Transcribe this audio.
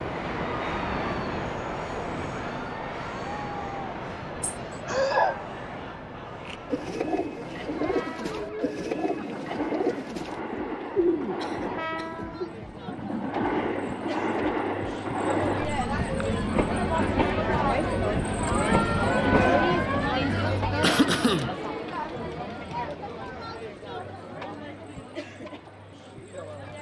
(no speech)